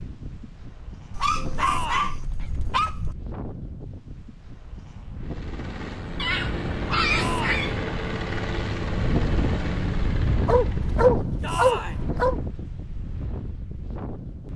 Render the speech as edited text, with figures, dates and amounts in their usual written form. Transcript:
(no speech)